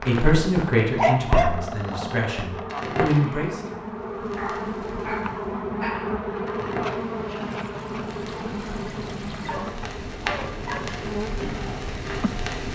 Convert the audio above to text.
A person of greater enterprise than discretion would embrace it.